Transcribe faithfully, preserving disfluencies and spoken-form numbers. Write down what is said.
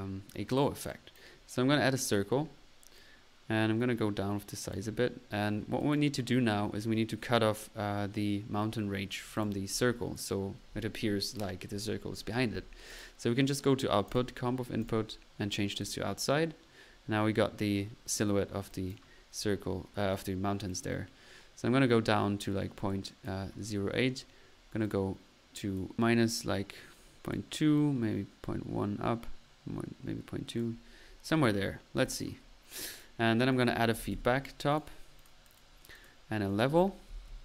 um, a glow effect. So I'm going to add a circle, and I'm going to go down with the size a bit. And what we need to do now is we need to cut off uh, the mountain range from the circle, so it appears like the circle is behind it. So we can just go to output, comp of input, and change this to outside. Now we got the silhouette of the circle, uh, of the mountains there. So I'm going to go down to like zero point zero eight. I'm going to go to minus like zero point two, maybe zero point one up, maybe zero point two, somewhere there. Let's see. And then I'm going to add a feedback top and a level.